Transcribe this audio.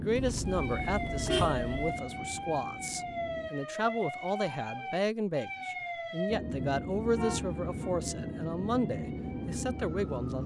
greatest number at this time with us were squaws, and they traveled with all they had, bag and baggage, and yet they got over this river aforesaid, and on Monday they set their wigwams on